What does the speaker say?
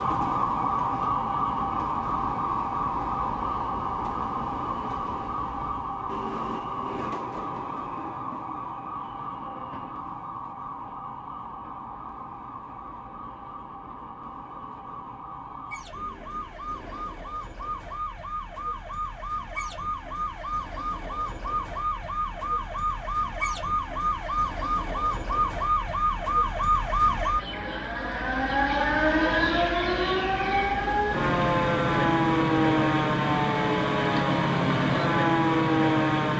(no speech)